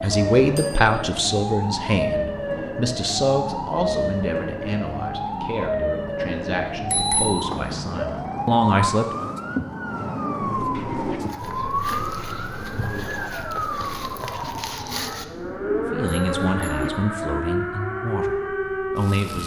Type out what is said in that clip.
As he weighed the pouch of silver in his hand, Mr. Suggs also endeavored to analyze the character of the transaction proposed by Simon. How long I slept? Feeling as one has when floating in water. Only it was